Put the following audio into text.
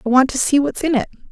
I want to see what's in it.